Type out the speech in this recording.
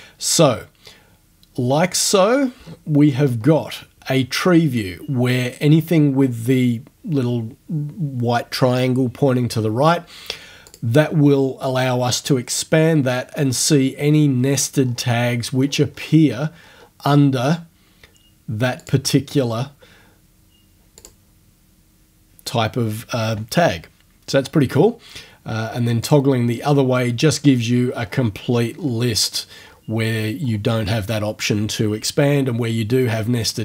So, like so, we have got a tree view where anything with the little white triangle pointing to the right, that will allow us to expand that and see any nested tags which appear under that particular type of tag. So that's pretty cool. And then toggling the other way just gives you a complete list where you don't have that option to expand, and where you do have nested